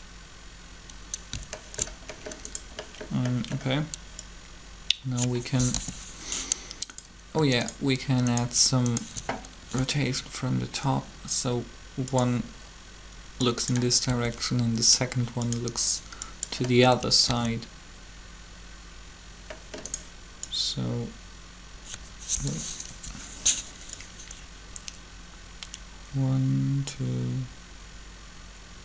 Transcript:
Okay. Now we can. Oh yeah, we can add some rotation from the top. So one looks in this direction and the second one looks to the other side. So one, two.